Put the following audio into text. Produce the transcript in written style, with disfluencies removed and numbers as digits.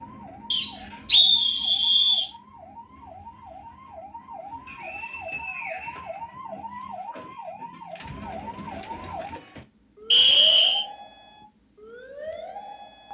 (no speech)